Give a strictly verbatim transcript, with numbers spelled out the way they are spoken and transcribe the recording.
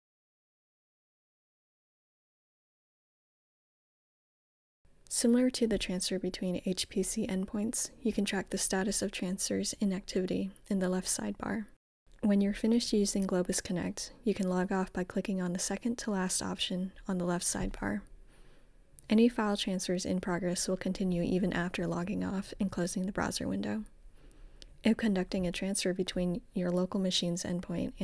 Similar to the transfer between H P C endpoints, you can track the status of transfers in activity in the left sidebar. When you're finished using Globus Connect, you can log off by clicking on the second to last option on the left sidebar. Any file transfers in progress will continue even after logging off and closing the browser window. If conducting a transfer between your local machine's endpoint